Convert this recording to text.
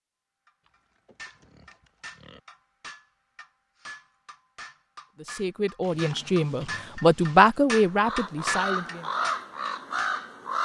The sacred audience chamber, but to back away rapidly, silently.